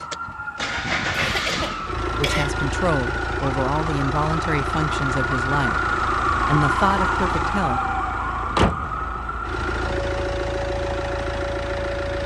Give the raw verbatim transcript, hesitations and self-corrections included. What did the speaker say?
which has control over all the involuntary functions of his life, and the thought of perfect health